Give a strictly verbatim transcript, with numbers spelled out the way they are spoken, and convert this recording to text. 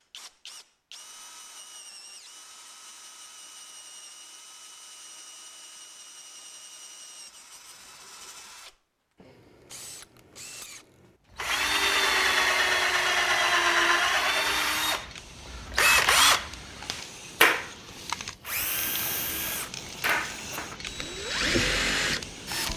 (no speech)